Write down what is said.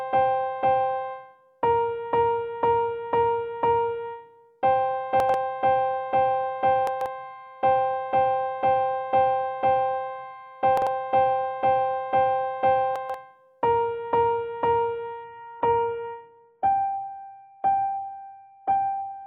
(no speech)